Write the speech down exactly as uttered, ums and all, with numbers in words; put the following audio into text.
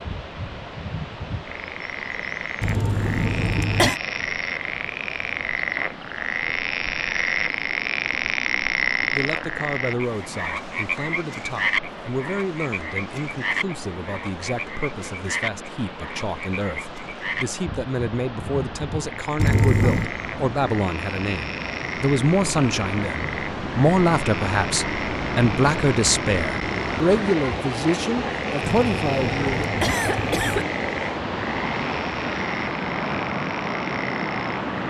They left the car by the roadside and clambered to the top, and were very learned and inconclusive about the exact purpose of this vast heap of chalk and earth. This heap that men had made before the temples at Karnak were built, or Babylon had a name. There was more sunshine then, more laughter perhaps, and blacker despair. Regular physician of twenty-five years.